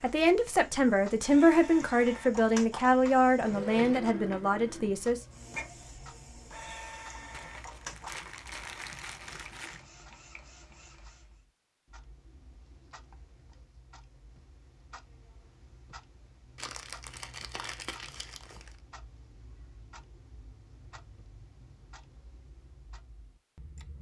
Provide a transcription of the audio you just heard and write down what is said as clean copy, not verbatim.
At the end of September, the timber had been carted for building the cattle yard on the land that had been allotted to the association.